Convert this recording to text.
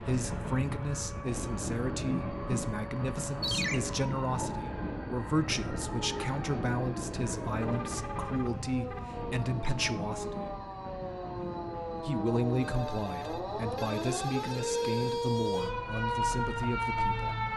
His frankness, his sincerity, his magnificence, his generosity were virtues which counterbalanced his violence, cruelty, and impetuosity. He willingly complied, and by this meekness gained the more on the sympathy of the people.